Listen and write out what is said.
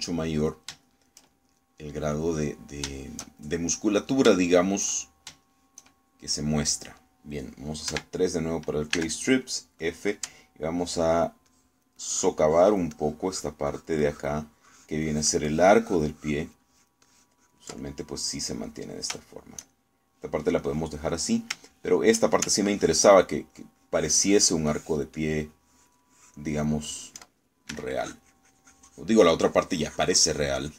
mucho mayor el grado de musculatura, digamos, que se muestra. Bien, vamos a hacer 3 de nuevo para el clay strips, F, y vamos a socavar un poco esta parte de acá, que viene a ser el arco del pie. Usualmente pues sí se mantiene de esta forma. Esta parte la podemos dejar así, pero esta parte sí me interesaba que pareciese un arco de pie, digamos, real. Os digo, la otra parte ya parece real,